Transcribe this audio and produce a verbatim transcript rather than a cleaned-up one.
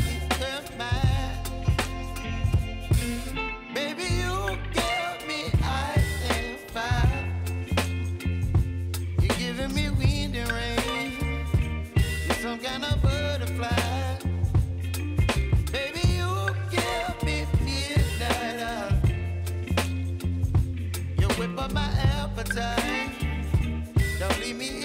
turn back. Baby, you give me ice and fire. You're giving me wind and rain. You're some kind of butterfly. Baby, you give me midnight. You whip up my appetite. Don't leave me